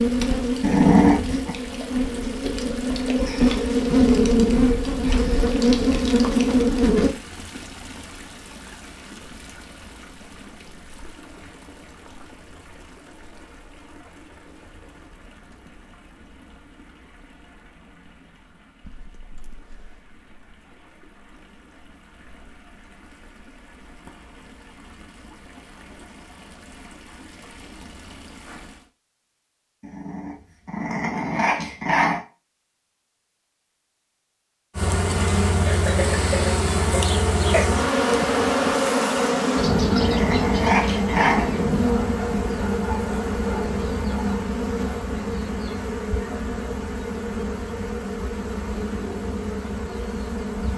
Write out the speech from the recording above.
(no speech)